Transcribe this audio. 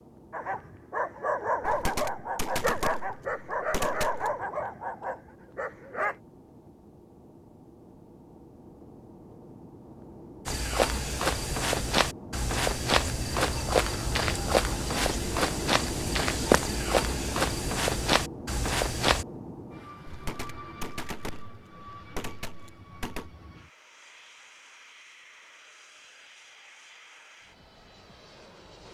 (no speech)